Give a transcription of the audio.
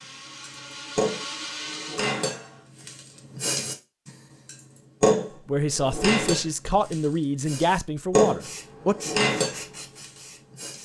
where he saw 3 fishes caught in the reeds and gasping for water. What?